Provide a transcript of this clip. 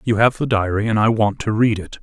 You have the diary and I want to read it.